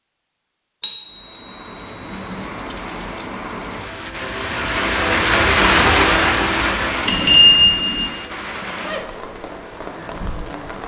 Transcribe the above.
(no speech)